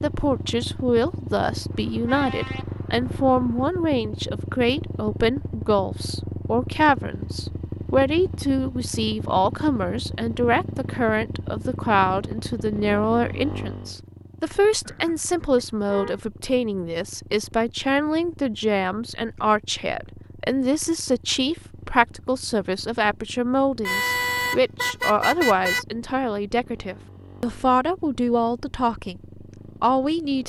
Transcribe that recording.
The porches will thus be united and form one range of great open gulfs or caverns, ready to receive all comers and direct the current of the crowd into the narrower entrance. The first and simplest mode of obtaining this is by channeling the jambs and arch head, and this is the chief practical service of aperture moldings, which are otherwise entirely decorative. The father will do all the talking. All we need